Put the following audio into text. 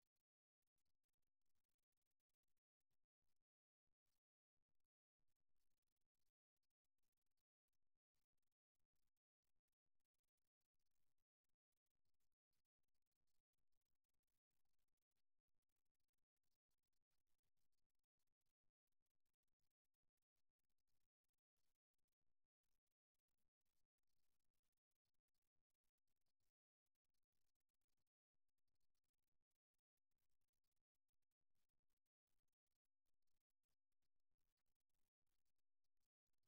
(no speech)